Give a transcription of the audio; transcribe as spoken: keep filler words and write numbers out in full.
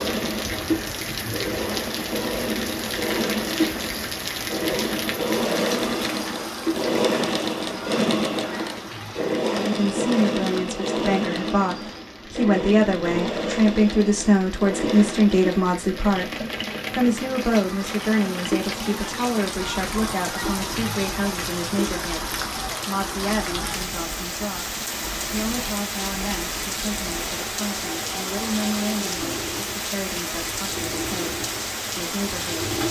Bought. He went the other way, tramping through the snow towards the eastern gate of Maudsley Park. From his new abode, Mister Gurney was able to keep a tolerably sharp lookout upon the two great houses in his neighborhood, Maudsley Abbey and Dawson's Rock. He only paused now and then to accompany for the content and a little memorandum note which he carried in his best pocket of his coat to his neighborhood,